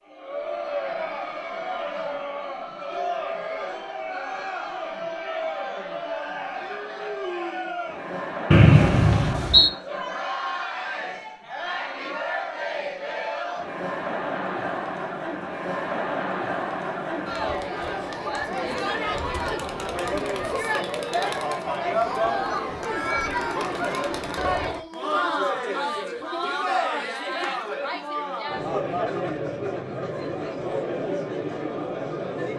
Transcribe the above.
(no speech)